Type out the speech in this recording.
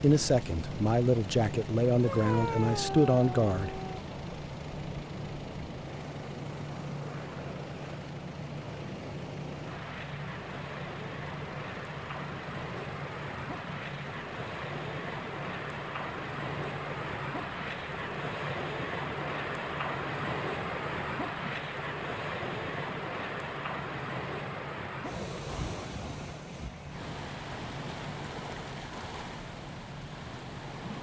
In a second, my little jacket lay on the ground and I stood on guard.